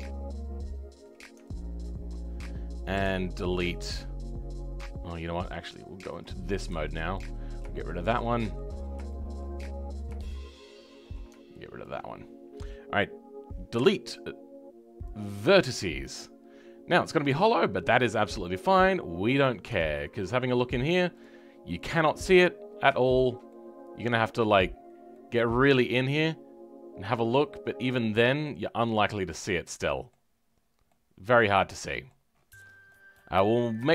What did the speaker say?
And delete. Oh, you know what? Actually, we'll go into this mode now. We'll get rid of that one. Get rid of that one. All right, delete vertices. Now, it's going to be hollow, but that is absolutely fine. We don't care, because having a look in here, you cannot see it at all. You're going to have to, like, get really in here and have a look, but even then, you're unlikely to see it still. Very hard to see. We'll make